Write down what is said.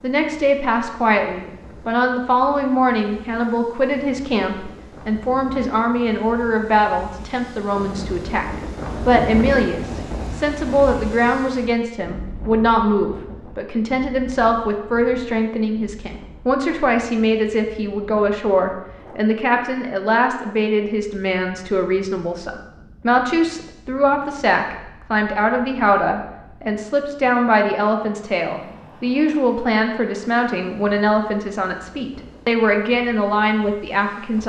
The next day passed quietly, but on the following morning Hannibal quitted his camp and formed his army in order of battle to tempt the Romans to attack. But Aemilius, sensible that the ground was against him, would not move, but contented himself with further strengthening his camp. Once or twice he made as if he would go ashore, and the captain at last abated his demands to a reasonable sum. Malchus threw off the sack, climbed out of the howdah, and slipped down by the elephant's tail, the usual plan for dismounting when an elephant is on its feet. They were again in a line with the Africans